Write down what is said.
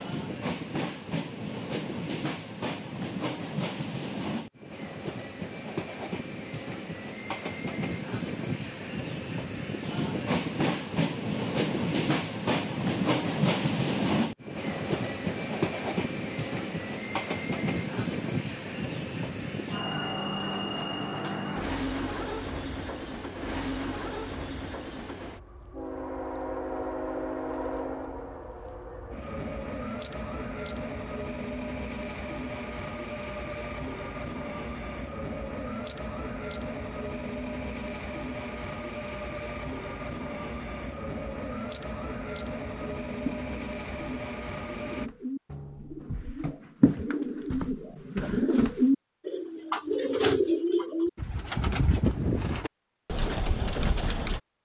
(no speech)